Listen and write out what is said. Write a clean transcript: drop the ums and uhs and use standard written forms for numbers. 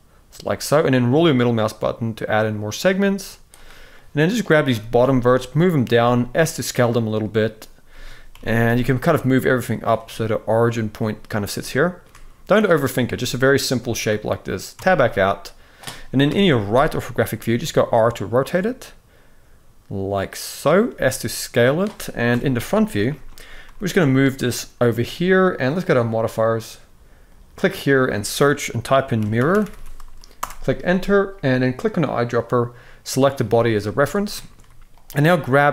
like so, and then roll your middle mouse button to add in more segments. And then just grab these bottom verts, move them down as to scale them a little bit. And you can kind of move everything up so the origin point kind of sits here. Don't overthink it, just a very simple shape like this. Tab back out. And then in your right orthographic view, just go R to rotate it. Like so, as to scale it. And in the front view, we're just going to move this over here. And let's go to our modifiers. Click here and search and type in mirror. Click enter and then click on the eyedropper. Select the body as a reference. And now grab